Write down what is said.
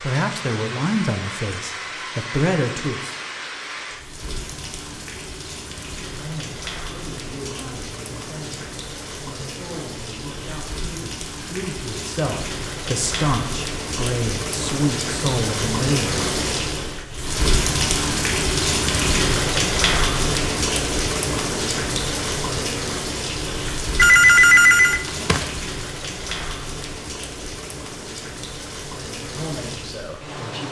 Perhaps there were lines on the face, a thread or tooth. Itself, the staunch, brave, sweet soul of the Marine.